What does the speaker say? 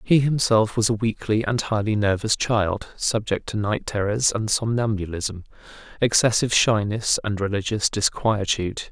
He himself was a weakly and highly nervous child, subject to night terrors and somnambulism, excessive shyness and religious disquietude.